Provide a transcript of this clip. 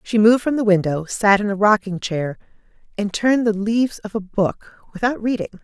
She moved from the window, sat in a rocking chair, and turned the leaves of a book without reading.